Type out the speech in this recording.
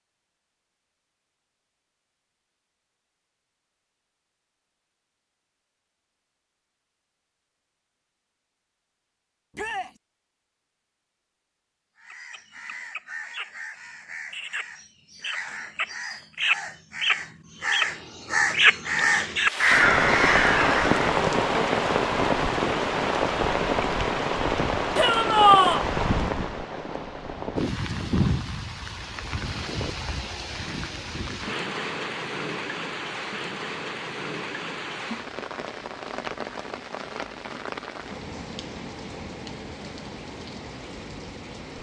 (no speech)